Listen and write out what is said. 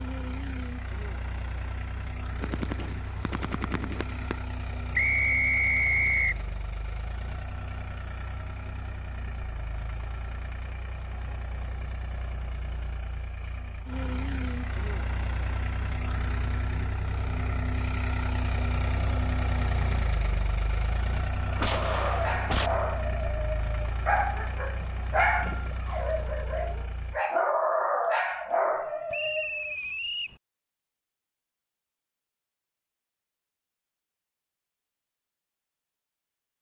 (no speech)